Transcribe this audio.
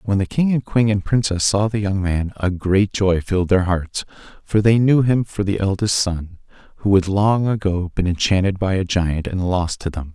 When the king and queen and princess saw the young man, a great joy filled their hearts, for they knew him for the eldest son, who had long ago been enchanted by a giant and lost to them.